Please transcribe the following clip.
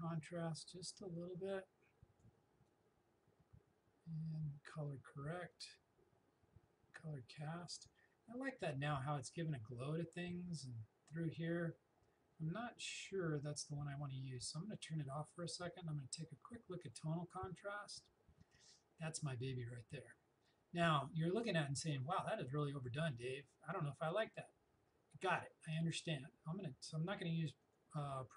contrast just a little bit and color correct, color cast. I like that now, how it's given a glow to things and through here. I'm not sure that's the one I want to use, so I'm going to turn it off for a second. I'm going to take a quick look at tonal contrast. That's my baby right there. Now, you're looking at it and saying, wow, that is really overdone, Dave. I don't know if I like that. Got it. I understand. I'm not going to use